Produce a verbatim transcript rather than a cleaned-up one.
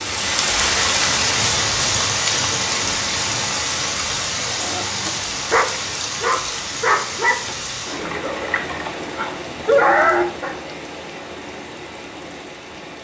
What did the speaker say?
(no speech)